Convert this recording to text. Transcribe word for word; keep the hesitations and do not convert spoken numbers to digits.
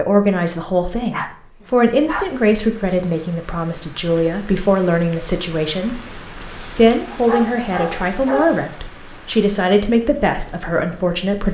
organize the whole thing. For an instant, Grace regretted making the promise to Julia before learning the situation. Then, holding her head a trifle more erect, she decided to make the best of her unfortunate predicament.